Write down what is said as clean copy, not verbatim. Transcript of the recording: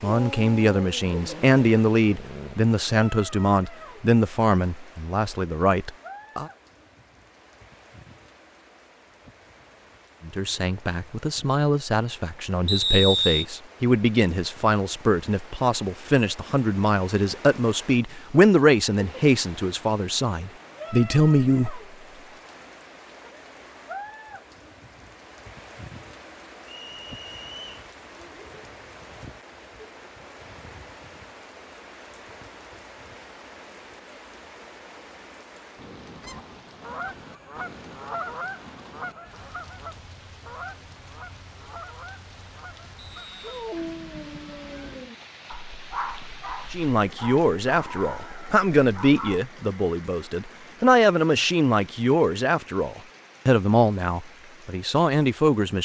On came the other machines, Andy in the lead, then the Santos Dumont, then the Farman, and lastly the Wright. Hunter sank back with a smile of satisfaction on his pale face. He would begin his final spurt and, if possible, finish the 100 miles at his utmost speed, win the race, and then hasten to his father's side. "They tell me you..." "Machine like yours, after all. I'm gonna beat you," the bully boasted. "And I haven't a machine like yours, after all." Ahead of them all now, but he saw Andy Foger's machine.